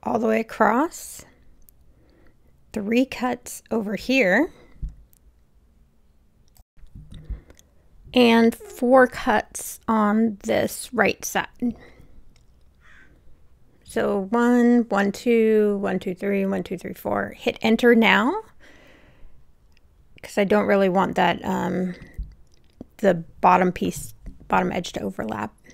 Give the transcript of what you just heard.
all the way across, 3 cuts over here, and 4 cuts on this right side. So 1, 1, 2, 1, 2, 3, 1, 2, 3, 4. Hit enter now, because I don't really want that the bottom edge to overlap.